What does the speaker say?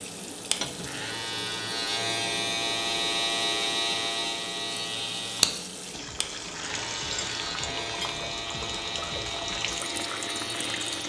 (no speech)